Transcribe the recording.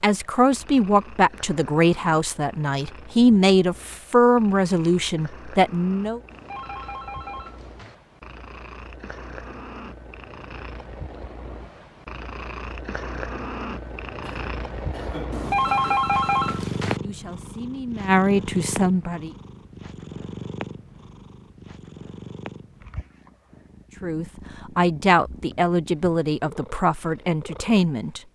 As Crosby walked back to the great house that night, he made a firm resolution that no... You shall see me married to somebody. Truth, I doubt the eligibility of the proffered entertainment.